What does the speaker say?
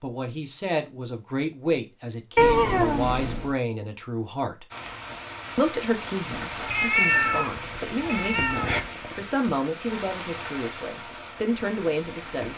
but what he said was of great weight, as it came from a wise brain and a true heart. Looked at her keenly, expecting a response, but Miriam made him none. For some moments he regarded her curiously, then turned away into the study,